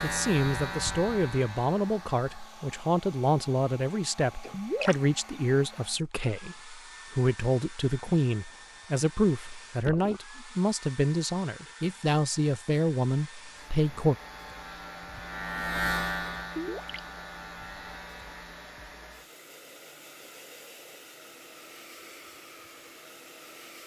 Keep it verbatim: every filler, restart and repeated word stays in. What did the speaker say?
It seems that the story of the abominable cart, which haunted Launcelot at every step, had reached the ears of Sir Kay, who had told it to the Queen, as a proof that her knight must have been dishonored. If thou see a fair woman, pay court.